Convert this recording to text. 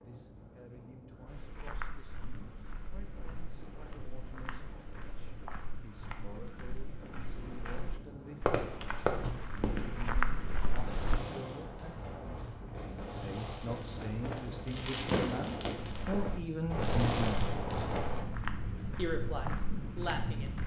This carried him twice across the street, where it ends by the waterman's cottage. His coracle easily launched and lifted, Mr. B. passed him over and on, his haste not staying to distinguish the man, nor even thinking of it. He replied, laughing and